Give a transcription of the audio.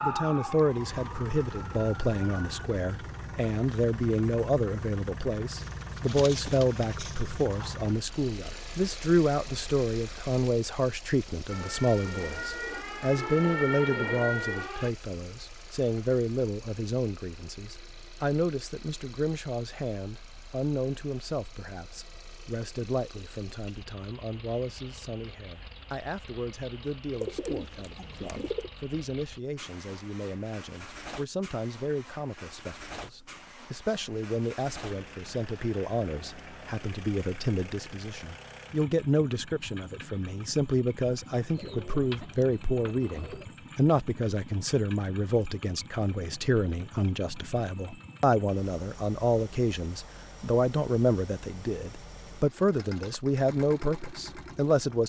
The town authorities had prohibited ball playing on the square, and there being no other available place, the boys fell back perforce on the schoolyard. This drew out the story of Conway's harsh treatment of the smaller boys, as Benny related the wrongs of his playfellows, saying very little of his own grievances. I noticed that Mr. Grimshaw's hand, unknown to himself perhaps, rested lightly from time to time on Wallace's sunny hair. I afterwards had a good deal of sport out of the club, for these initiations, as you may imagine, were sometimes very comical spectacles, especially when the aspirant for centipedal honors happened to be of a timid disposition. You'll get no description of it from me, simply because I think it would prove very poor reading, and not because I consider my revolt against Conway's tyranny unjustifiable. By one another on all occasions, though I don't remember that they did. But further than this, we had no purpose, unless it was